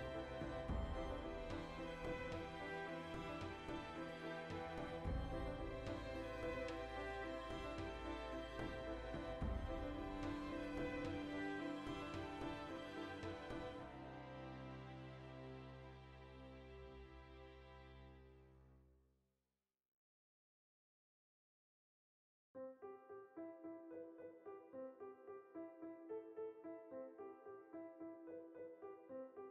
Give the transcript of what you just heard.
(no speech)